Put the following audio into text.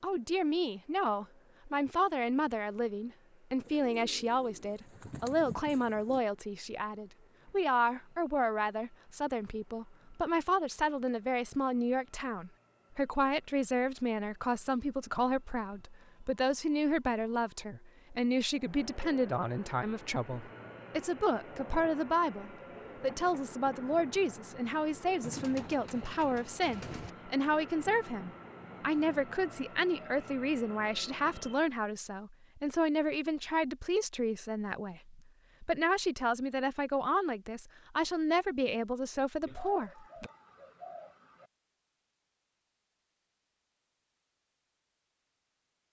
"Oh, dear me, no! My father and mother are living," and feeling, as she always did, a little claim on her loyalty, she added, "We are, or were, rather, Southern people, but my father's settled in a very small New York town." Her quiet, reserved manner caused some people to call her proud, but those who knew her better loved her, and knew she could be depended on in time of trouble. "It's a book, a part of the Bible, that tells us about the Lord Jesus and how he saves us from the guilt and power of sin, and how we can serve him. I never could see any earthly reason why I should have to learn how to sew, and so I never even tried to please Teresa in that way. But now she tells me that if I go on like this, I shall never be able to sew for the poor."